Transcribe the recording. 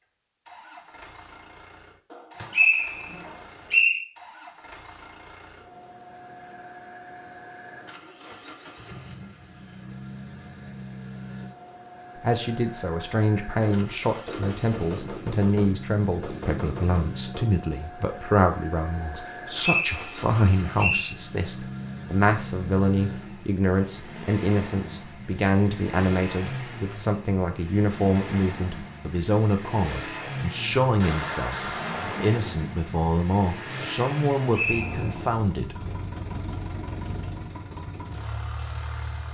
As she did so, a strange pain shot through her temples, and her knees trembled. Pegler glanced timidly but proudly round the walls. Such a fine house as this! The mass of villainy, ignorance, and innocence began to be animated with something like a uniform movement of his own accord, and showing himself innocent before them all. Someone would be confounded.